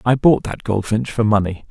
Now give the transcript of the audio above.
I bought that goldfinch for money.